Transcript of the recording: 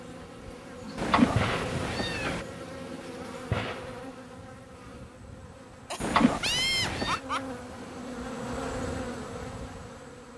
(no speech)